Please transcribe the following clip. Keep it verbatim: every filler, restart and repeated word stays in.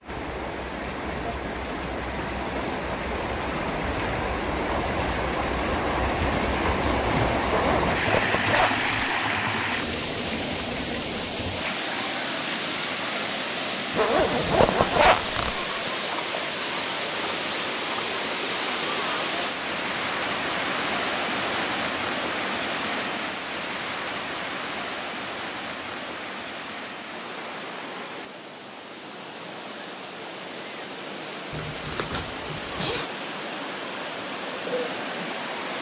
(no speech)